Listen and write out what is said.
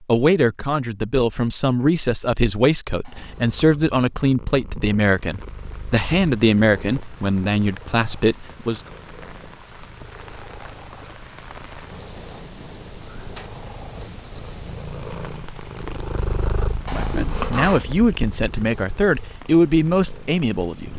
A waiter conjured the bill from some recess of his waistcoat and served it on a clean plate to the American. The hand of the American, when Lanyard clasped it, was my friend. Now if you would consent to make our third, it would be most amiable of you.